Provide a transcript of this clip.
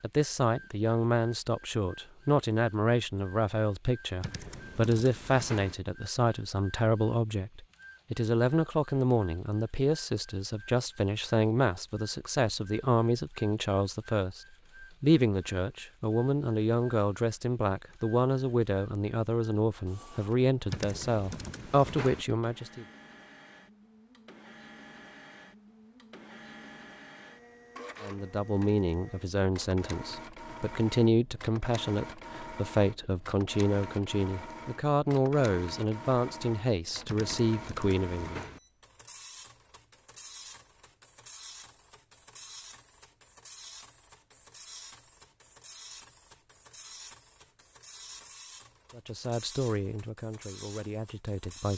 At this sight the young man stopped short, not in admiration of Raphael's picture, but as if fascinated at the sight of some terrible object. It is 11 o'clock in the morning, and the pious sisters have just finished saying mass for the success of the armies of King Charles I. Leaving the church, a woman and a young girl dressed in black, the one as a widow and the other as an orphan, have re-entered their cell. After which your majesty... and the double meaning of his own sentence, but continued to compassionate the fate of Concino Concini. The cardinal rose and advanced in haste to receive the Queen of England. Such a sad story into a country already agitated by